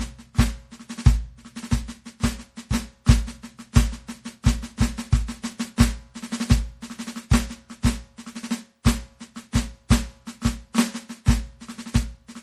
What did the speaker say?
(no speech)